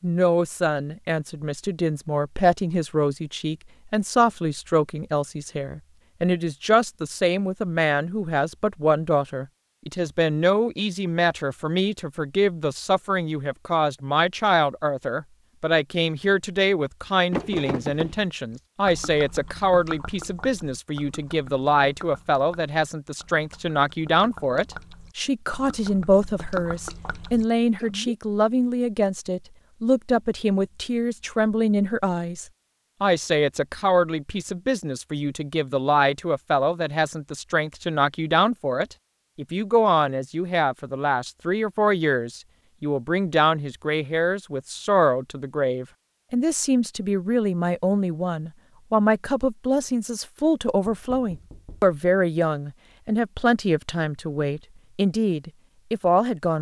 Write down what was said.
"No, son," answered Mr. Dinsmore, patting his rosy cheek and softly stroking Elsie's hair. "And it is just the same with a man who has but one daughter. It has been no easy matter for me to forgive the suffering you have caused my child, Arthur, but I came here today with kind feelings and intentions. I say it's a cowardly piece of business for you to give the lie to a fellow that hasn't the strength to knock you down for it." She caught it in both of hers, and laying her cheek lovingly against it, looked up at him with tears trembling in her eyes. "I say it's a cowardly piece of business for you to give the lie to a fellow that hasn't the strength to knock you down for it. If you go on as you have for the last 3 or 4 years, you will bring down his gray hairs with sorrow to the grave. And this seems to be really my only one, while my cup of blessings is full to overflowing. You are very young, and have plenty of time to wait. Indeed, if all had gone